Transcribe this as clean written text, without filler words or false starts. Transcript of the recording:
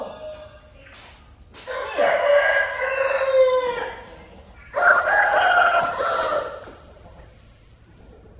(no speech)